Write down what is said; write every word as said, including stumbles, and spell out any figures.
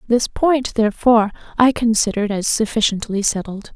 This point, therefore, I considered as sufficiently settled.